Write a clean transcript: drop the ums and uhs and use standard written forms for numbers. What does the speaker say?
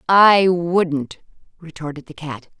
"I wouldn't," retorted the cat.